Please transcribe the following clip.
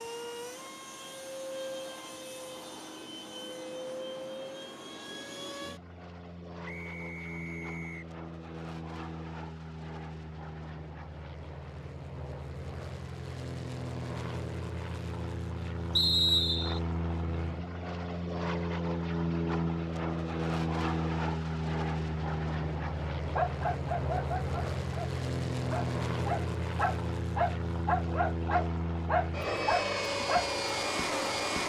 (no speech)